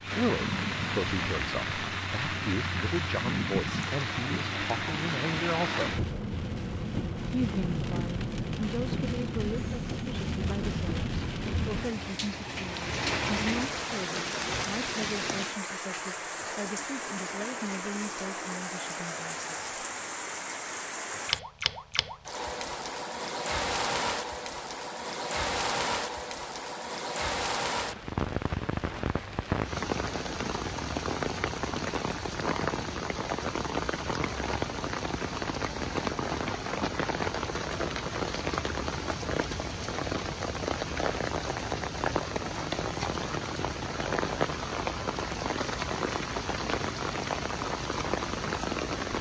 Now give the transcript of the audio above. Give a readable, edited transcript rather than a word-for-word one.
Really? thought he to himself. That is Little John Boyce, and he is talking in anger also. You hear me, Clyde. Those believed were looked at suspiciously by the sailors, or felt was insecure, and amongst others, my pleasure portions affected by the food in that well of neighboring ports near the shipping places.